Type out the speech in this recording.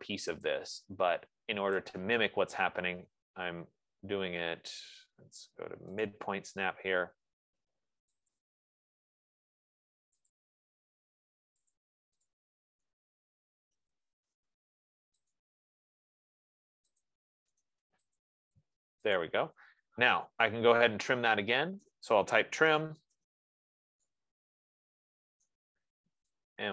piece of this, but in order to mimic what's happening, I'm doing it. Let's go to midpoint snap here. There we go. Now I can go ahead and trim that again. So I'll type trim.